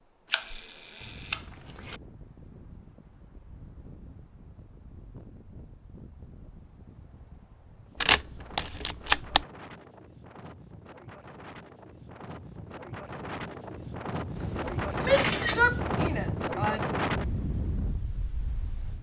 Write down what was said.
Mr. Penis. God.